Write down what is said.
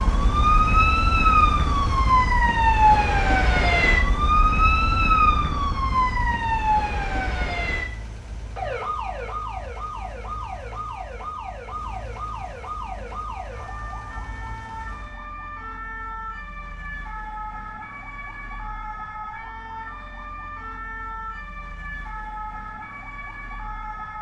(no speech)